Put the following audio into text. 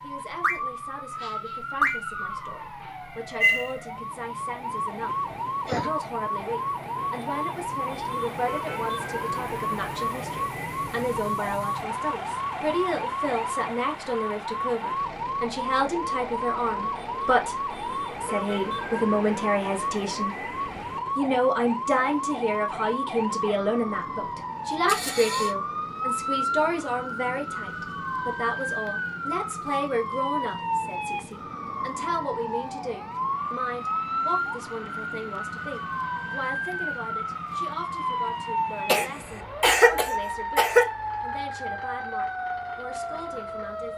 He was evidently satisfied with the frankness of my story, which I told in concise sentences enough, for I felt horribly weak, and when it was finished he reverted at once to the topic of natural history and his own biological studies. Pretty little Phil sat next on the roof to Clover, and she held him tight with her arm. "But," said he, with a momentary hesitation, "you know, I'm dying to hear of how you came to be alone in that boat." She laughed a great deal, and squeezed Dory's arm very tight, but that was all. "Let's play we're grown up," said Cece, "and tell what we mean to do. Mind what this wonderful thing was to be." While thinking about it, she often forgot to learn a lesson, or to lace her boots, and then she had a bad mark, or a scolding from Aunt Izzy.